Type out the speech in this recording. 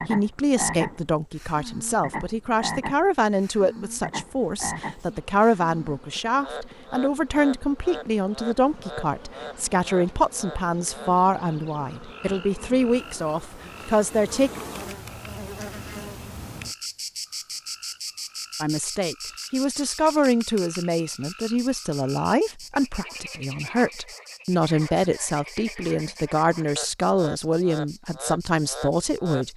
He neatly escaped the donkey cart himself, but he crashed the caravan into it with such force that the caravan broke a shaft and overturned completely onto the donkey cart, scattering pots and pans far and wide. It'll be 3 weeks off because they're taking... By mistake. He was discovering to his amazement that he was still alive and practically unhurt. Not embed itself deeply into the gardener's skull as William had sometimes thought it would.